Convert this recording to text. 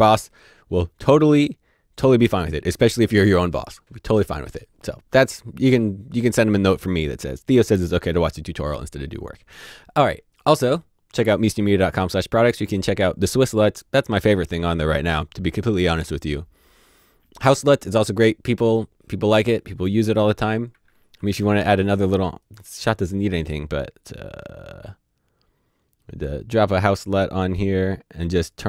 boss will totally be fine with it, especially if you're your own boss. We'll be totally fine with it. So that's, you can send him a note from me that says, Theo says it's okay to watch the tutorial instead of do work. All right. Also, check out meestimedia.com/products. You can check out the Swiss LUTs. That's my favorite thing on there right now, to be completely honest with you. House LUT is also great. People like it. People use it all the time. I mean, if you want to add another little, shot doesn't need anything, but drop a house LUT on here and just turn